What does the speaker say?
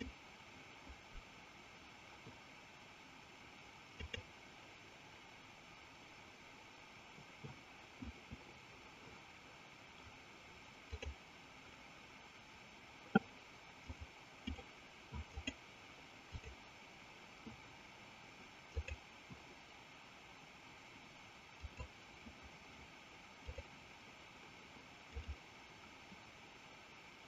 (no speech)